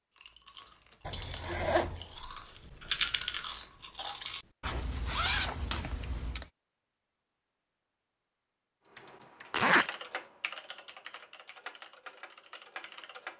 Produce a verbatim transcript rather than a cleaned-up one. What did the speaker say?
(no speech)